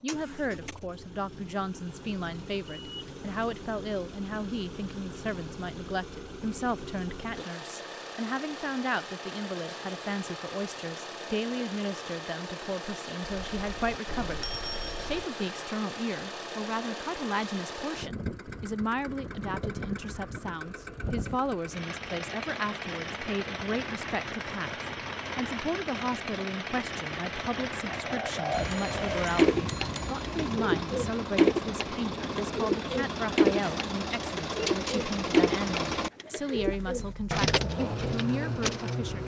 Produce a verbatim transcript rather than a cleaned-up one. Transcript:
You have heard, of course, of Doctor Johnson's feline favourite, and how it fell ill, and how he, thinking the servants might neglect it, himself turned cat-nurse, and having found out that the invalid had a fancy for oysters, daily administered them to poor pussy until she had quite recovered. The shape of the external ear, or rather cartilaginous portion, is admirably adapted to intercept sounds. His followers in this place ever afterwards paid great respect to cats, and supported the hospital in question by public subscriptions with much liberality. Gottfried Mind, the celebrated Swiss painter, has called the cat Raphael from the excellence with which he painted that animal. The ciliary muscle contracts the pupil to a mere vertical fissure